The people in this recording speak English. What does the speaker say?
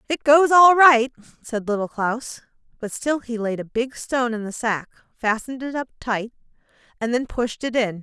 "It goes all right," said Little Klaus, but still he laid a big stone in the sack, fastened it up tight, and then pushed it in,